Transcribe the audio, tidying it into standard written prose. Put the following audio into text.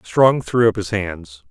Strong threw up his hands.